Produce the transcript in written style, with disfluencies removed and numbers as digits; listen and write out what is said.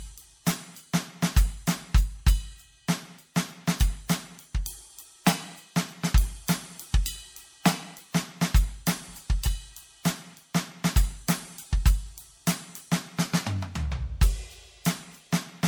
(no speech)